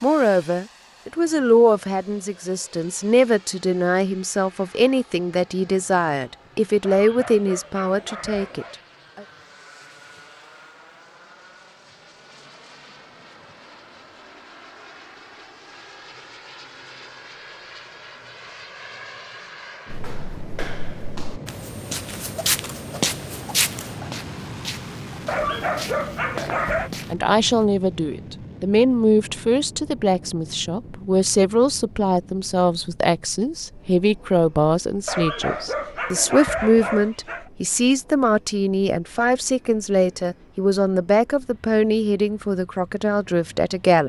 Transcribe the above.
Moreover, it was a law of Haddon's existence never to deny himself of anything that he desired, if it lay within his power to take it. And I shall never do it. The men moved first to the blacksmith shop, where several supplied themselves with axes, heavy crowbars and sledges. The swift movement, he seized the martini, and 5 seconds later he was on the back of the pony heading for the Crocodile Drift at a gallop.